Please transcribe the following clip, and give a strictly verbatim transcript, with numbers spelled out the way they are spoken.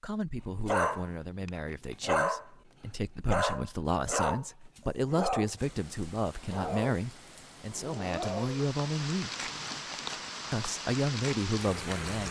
Common people who love one another may marry if they choose, and take the punishment which the law assigns, but illustrious victims who love cannot marry, and so may add to more you have only me. Thus, a young lady who loves one man